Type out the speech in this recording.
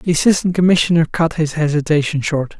The assistant commissioner cut his hesitation short.